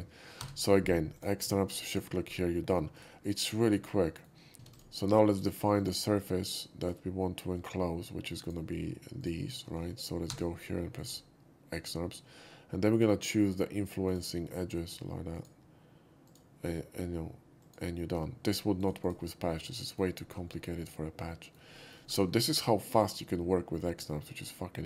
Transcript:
So again, X snaps, shift click here, you're done. It's really quick. So now let's define the surface that we want to enclose, which is going to be these, right? So let's go here and press X snaps, and then we're going to choose the influencing edges like that, and you're done. This would not work with patch. This is way too complicated for a patch. So this is how fast you can work with X snaps, which is fucking